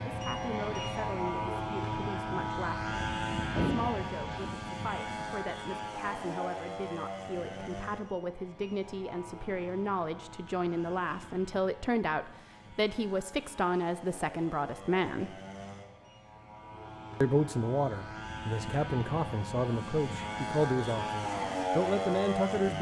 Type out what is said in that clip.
This happy mode of settling the dispute produced much laughter. A smaller joke would have sufficed, for that Mr. Casson, however, did not feel it compatible with his dignity and superior knowledge to join in the laugh until it turned out that he was fixed on as the second broadest man. Their boats in the water, and as Captain Coffin saw them approach, he called to his officers, "Don't let the Nantucketers